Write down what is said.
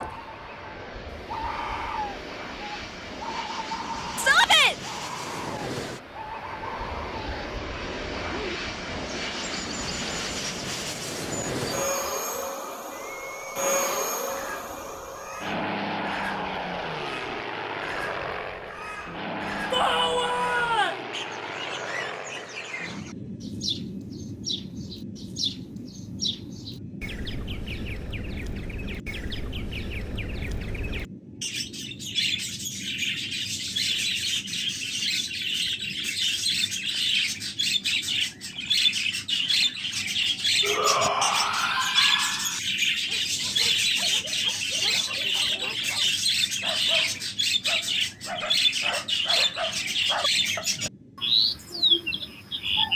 (no speech)